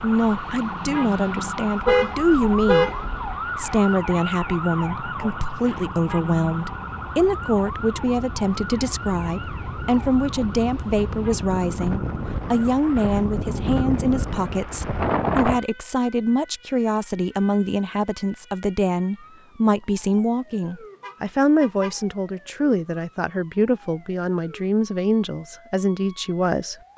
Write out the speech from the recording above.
"No, I do not understand. What do you mean?" stammered the unhappy woman, completely overwhelmed. In the court which we have attempted to describe, and from which a damp vapor was rising, a young man with his hands in his pockets, who had excited much curiosity among the inhabitants of the den, might be seen walking. I found my voice and told her truly that I thought her beautiful beyond my dreams of angels, as indeed she was.